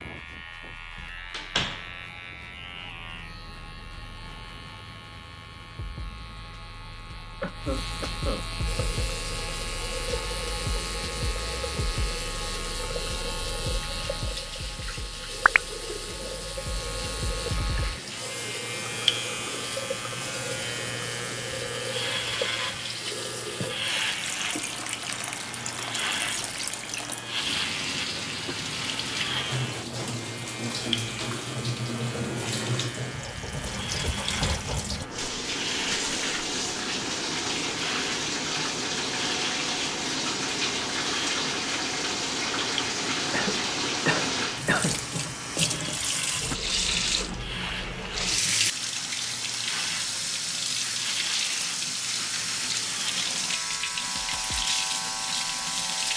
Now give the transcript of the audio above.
(no speech)